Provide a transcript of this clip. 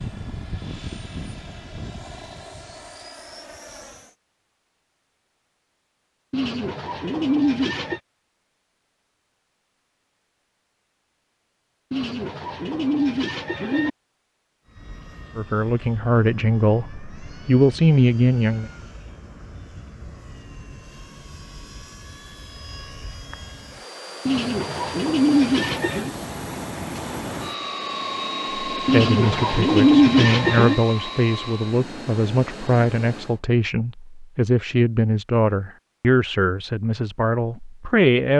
Burger looking hard at Jingle. You will see me again, young man. Eddie Mr. Pickwick surveying Arabella's face with a look of as much pride and exultation as if she had been his daughter. "Here, sir," said Mrs. Bartle. "Pray,